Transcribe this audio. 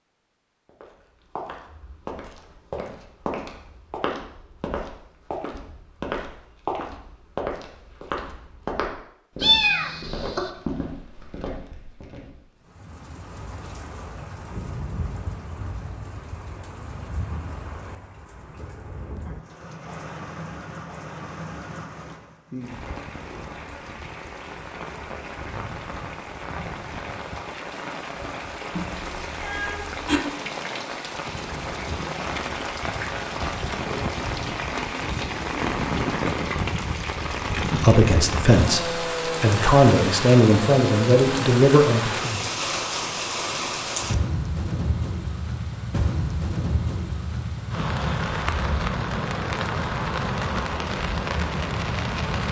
Up against the fence, and the convoy standing in front of him ready to deliver a...